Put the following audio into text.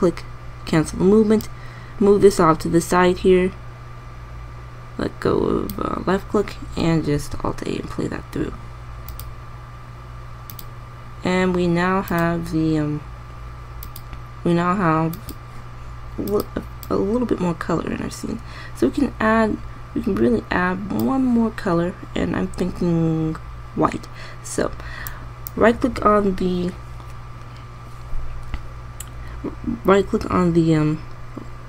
Click cancel the movement. Move this off to the side here. Let go of left click and just Alt A and play that through. And we now have the a little bit more color in our scene. So we can really add one more color, and I'm thinking white. So right click on the